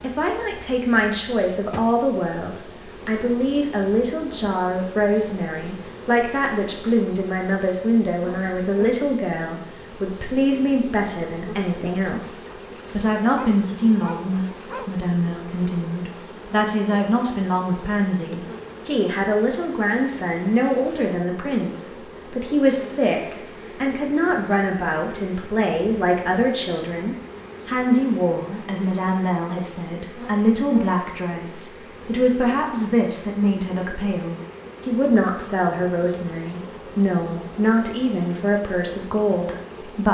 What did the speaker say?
If I might take my choice of all the world, I believe a little jar of rosemary, like that which bloomed in my mother's window when I was a little girl, would please me better than anything else. But I have not been sitting long, Madame Mel continued. That is, I have not been long with Pansy. He had a little grandson no older than the prince, but he was sick and could not run about and play like other children. Pansy wore, as Madame Mel had said, a little black dress. It was perhaps this that made her look pale. He would not sell her rosemary, no, not even for a purse of gold. But